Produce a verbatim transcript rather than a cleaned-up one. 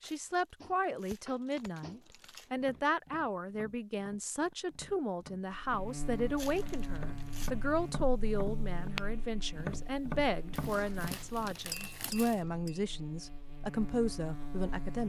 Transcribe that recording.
She slept quietly till midnight, and at that hour there began such a tumult in the house that it awakened her. The girl told the old man her adventures and begged for a night's lodging. Rare among musicians, a composer with an academic